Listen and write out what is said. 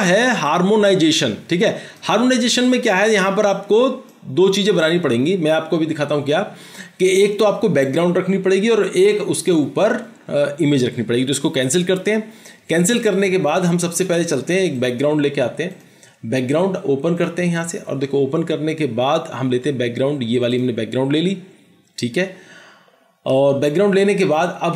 है हार्मोनाइजेशन। ठीक है, हार्मोनाइजेशन में क्या है, यहाँ पर आपको दो चीज़ें बनानी पड़ेंगी। मैं आपको अभी दिखाता हूँ क्या कि एक तो आपको बैकग्राउंड रखनी पड़ेगी और एक उसके ऊपर इमेज रखनी पड़ेगी। तो इसको कैंसिल करते हैं। कैंसिल करने के बाद हम सबसे पहले चलते हैं, एक बैकग्राउंड लेके आते हैं। बैकग्राउंड ओपन करते हैं यहाँ से, और देखो ओपन करने के बाद हम लेते हैं बैकग्राउंड, ये वाली हमने बैकग्राउंड ले ली। ठीक है, और बैकग्राउंड लेने के बाद अब